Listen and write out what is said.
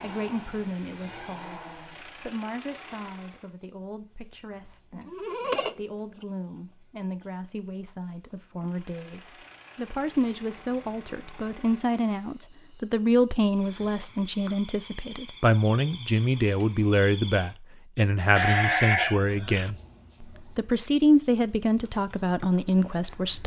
A great improvement it was called, but Margaret sighed over the old picturesqueness, the old gloom, and the grassy wayside of former days. The parsonage was so altered, both inside and out, that the real pain was less than she had anticipated. By morning, Jimmy Dale would be Larry the Bat, and inhabiting the sanctuary again. The proceedings they had begun to talk about on the inquest were